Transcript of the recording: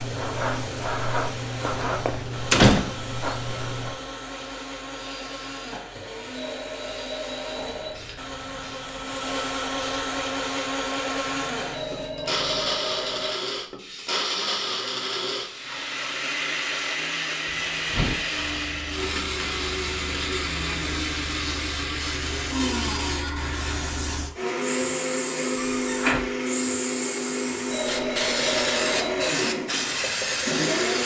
(no speech)